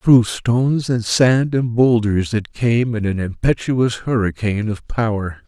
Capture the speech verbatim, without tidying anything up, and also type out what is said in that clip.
through stones and sand and boulders that came in an impetuous hurricane of power.